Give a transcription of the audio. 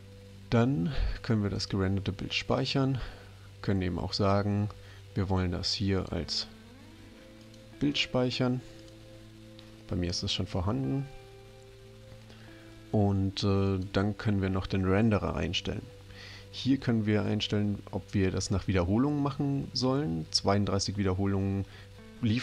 Dann können wir das gerenderte Bild speichern, können eben auch sagen, wir wollen das hier als Bild speichern. Bei mir ist es schon vorhanden. Und dann können wir noch den Renderer einstellen. Hier können wir einstellen, ob wir das nach Wiederholungen machen sollen. 32 Wiederholungen